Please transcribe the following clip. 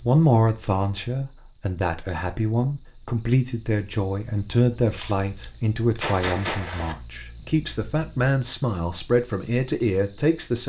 One more adventure, and that a happy one, completed their joy and turned their flight into a triumphant march. Keeps the fat man's smile spread from ear to ear, takes the